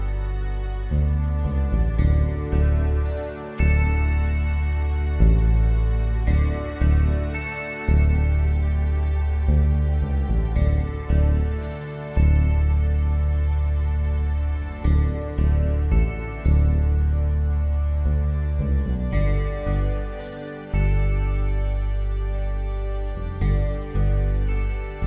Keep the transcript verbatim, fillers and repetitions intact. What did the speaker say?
(no speech)